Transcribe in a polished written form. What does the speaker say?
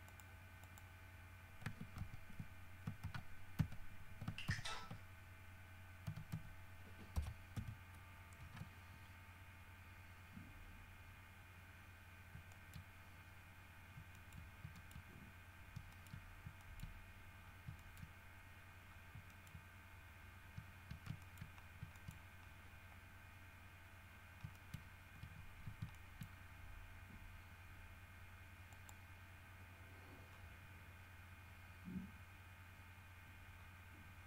(no speech)